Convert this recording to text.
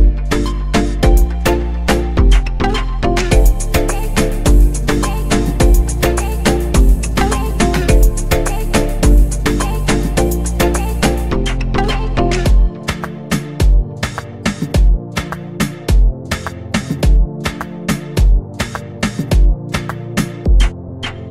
(no speech)